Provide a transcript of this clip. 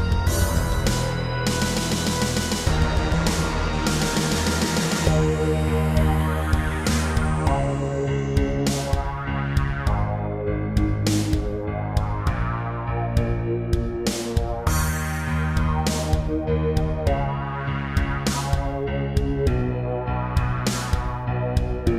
(no speech)